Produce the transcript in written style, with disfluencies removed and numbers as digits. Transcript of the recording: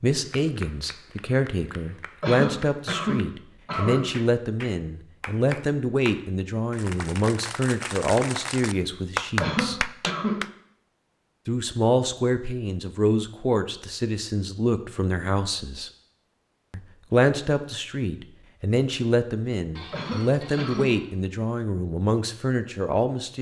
Miss Agins, the caretaker, glanced up the street, and then she let them in, and left them to wait in the drawing room amongst furniture all mysterious with sheets. Through small square panes of rose quartz the citizens looked from their houses. Glanced up the street, and then she let them in, and left them to wait in the drawing room amongst furniture all mysterious